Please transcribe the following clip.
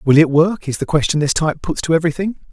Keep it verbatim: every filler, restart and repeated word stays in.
Will it work, is the question this type puts to everything.